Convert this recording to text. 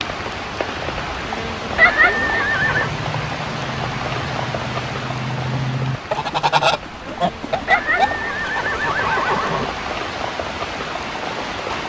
(no speech)